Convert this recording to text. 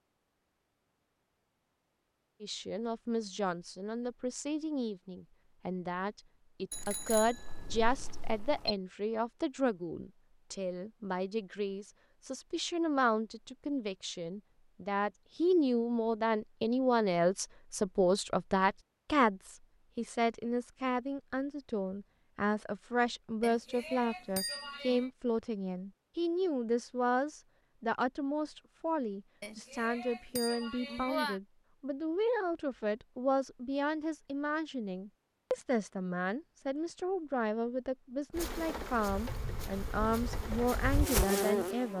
Of Miss Johnson on the preceding evening, and that it occurred just at the entry of the dragoon, till, by degrees, suspicion amounted to conviction that he knew more than anyone else supposed of that. "Cads," he said in a scathing undertone, as a fresh burst of laughter came floating in. He knew this was the uttermost folly, to stand up here and be pounded, but the way out of it was beyond his imagining. "Is this the man?" said Mr. Hoopdriver with a businesslike calm, and arms more angular than ever.